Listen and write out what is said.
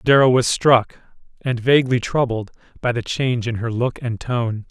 Darrow was struck and vaguely troubled by the change in her look and tone.